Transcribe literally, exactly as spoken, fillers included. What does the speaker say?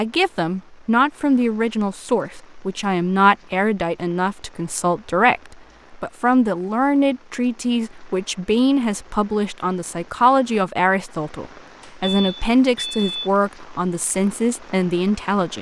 I get them not from the original source, which I am not erudite enough to consult direct, but from the learned treatise which Bain has published on the psychology of Aristotle, as an appendix to his work on the senses and the intelligence.